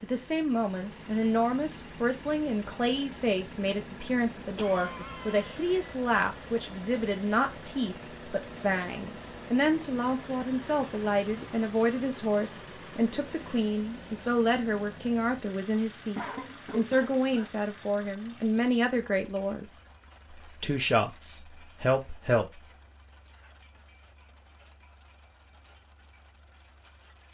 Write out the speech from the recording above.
At the same moment an enormous, bristling, and clayey face made its appearance at the door, with a hideous laugh which exhibited not teeth but fangs. And then Sir Launcelot himself alighted and avoided his horse, and took the Queen, and so led her where King Arthur was in his seat, and Sir Gawaine sat afore him, and many other great lords. 2 shots. Help! Help!